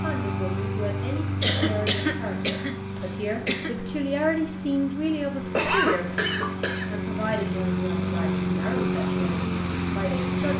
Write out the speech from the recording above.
fun before we were any characters, but here the peculiarity seemed really of a superior sort, and provided one was not obliged to narrow such limits by a